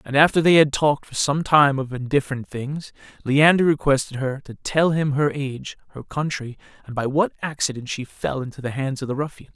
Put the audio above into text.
And after they had talked for some time of indifferent things, Leander requested her to tell him her age, her country, and by what accident she fell into the hands of the ruffians.